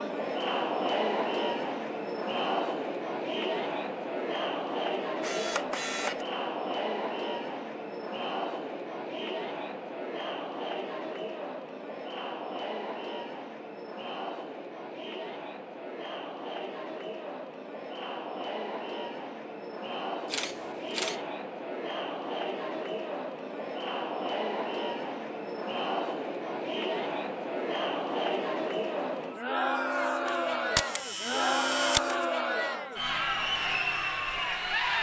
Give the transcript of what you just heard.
(no speech)